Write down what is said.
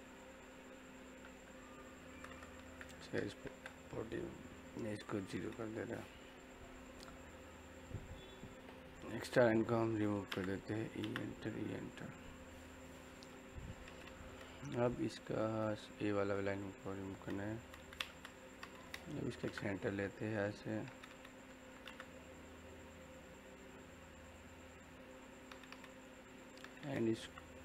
Size 14 इसको 0 कर दे रहा। एक्स्ट्रा लाइन को हम रिमूव कर देते हैं, ई एंटर। अब इसका ए वाला लाइन को रिमूव करना है। अब इसका एक सेंटर लेते हैं ऐसे, एंड इस